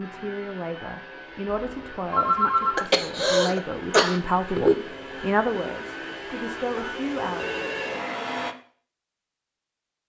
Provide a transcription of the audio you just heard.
material labour in order to toil as much as possible at the labour which is impalpable, in other words, to bestow a few hours